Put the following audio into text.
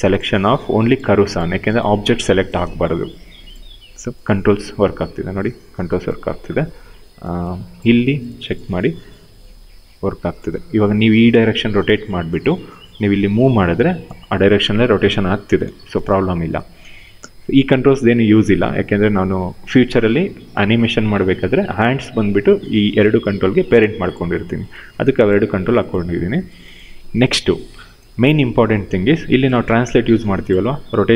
Selection of only curves on, ಯಾಕೆಂದರೆ object select ಆಗಬಾರ್ದು. So controls work ಆಗ್ತಿದೆ ನೋಡಿ, ಕಂಟ್ರೋಲ್ಸ್ ವರ್ಕ್ ಆಗ್ತಿದೆ. ಇಲ್ಲಿ ಚೆಕ್ ಮಾಡಿ ವರ್ಕ್ ಆಗ್ತಿದೆ. ಇವಾಗ ನೀವು ಈ ಡೈರೆಕ್ಷನ್ ರೊಟೇಟ್ ಮಾಡಿಬಿಟ್ಟು ನೀವು ಇಲ್ಲಿ ಮೂವ್ ಮಾಡಿದ್ರೆ ಆ ಡೈರೆಕ್ಷನಲ್ಲೇ ರೊಟೇಷನ್ ಆಗ್ತಿದೆ. ಸೊ ಪ್ರಾಬ್ಲಮ್ ಇಲ್ಲ. ಈ ಕಂಟ್ರೋಲ್ಸ್ದೇನು ಯೂಸ್ ಇಲ್ಲ, ಯಾಕೆಂದರೆ ನಾನು ಫ್ಯೂಚರಲ್ಲಿ ಅನಿಮೇಷನ್ ಮಾಡಬೇಕಾದ್ರೆ ಹ್ಯಾಂಡ್ಸ್ ಬಂದುಬಿಟ್ಟು ಈ 2 ಕಂಟ್ರೋಲ್ಗೆ ಪೇರೆಂಟ್ ಮಾಡ್ಕೊಂಡಿರ್ತೀನಿ, ಅದಕ್ಕೆ ಅವೆರಡು ಕಂಟ್ರೋಲ್ ಹಾಕ್ಕೊಂಡಿದ್ದೀನಿ. Next main important thing is, ಇಲ್ಲಿ ನಾವು ಟ್ರಾನ್ಸ್ಲೇಟ್ ಯೂಸ್ ಮಾಡ್ತೀವಲ್ವ, ರೊಟೇಟ್